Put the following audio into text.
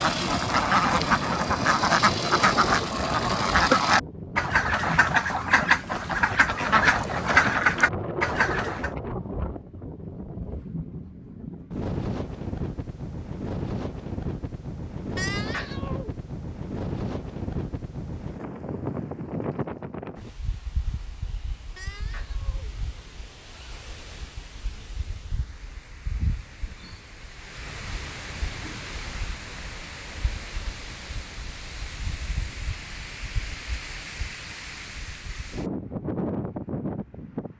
(no speech)